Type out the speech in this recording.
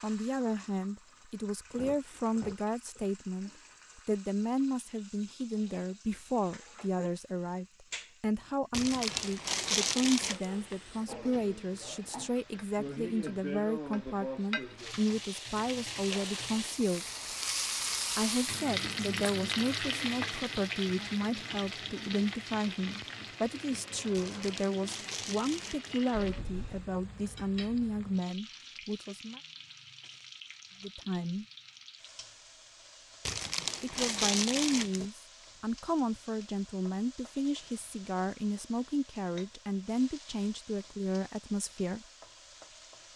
On the other hand, it was clear from the guard's statement that the man must have been hidden there before the others arrived, and how unlikely the coincidence that conspirators should stray exactly into the very compartment in which a spy was already concealed. I have said that there was no personal property which might help to identify him, but it is true that there was one peculiarity about this unknown young man which was much at the time. It was by no means uncommon for a gentleman to finish his cigar in a smoking carriage and then to change to a clearer atmosphere.